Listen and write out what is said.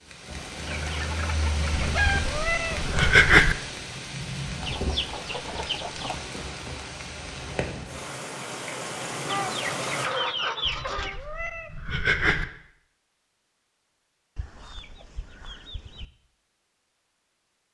(no speech)